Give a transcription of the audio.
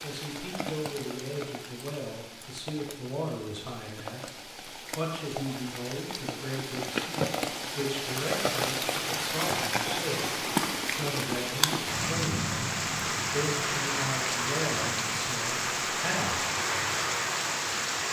as he peeked over the edge of the well to see if the water was high enough, what should he behold but a great big sea, which directly across the sea, some of that heat came. Then came out of the well and said, "How?"